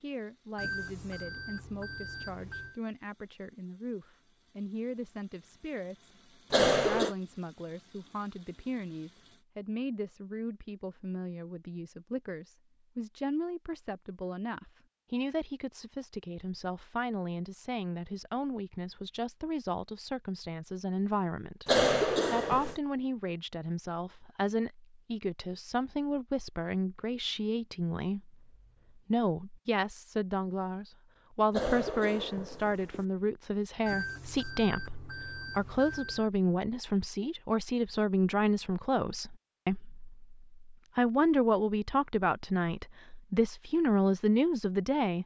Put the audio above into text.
Here light was admitted and smoke discharged through an aperture in the roof, and here the scent of spirits, the travelling smugglers who haunted the Pyrenees had made this rude people familiar with the use of liquors, was generally perceptible enough. He knew that he could sophisticate himself finally into saying that his own weakness was just the result of circumstances and environment. That often when he raged at himself, as an egotist, something would whisper ingratiatingly, "No." "Yes," said Danglars, while the perspiration started from the roots of his hair. "Seat damp. Are clothes absorbing wetness from seat, or seat absorbing dryness from clothes? I wonder what will be talked about tonight. This funeral is the news of the day.